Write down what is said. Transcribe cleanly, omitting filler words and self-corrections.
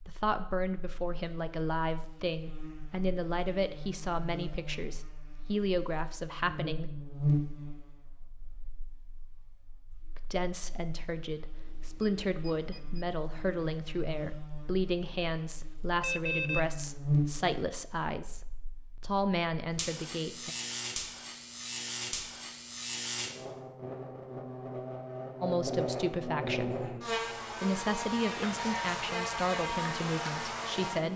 The thought burned before him like a live thing, and in the light of it he saw many pictures, heliographs of happenings dense and turgid, splintered wood, metal hurtling through air, bleeding hands, lacerated breasts, sightless eyes. A tall man entered the gate. Almost of stupefaction. The necessity of instant action startled him to movement. She said,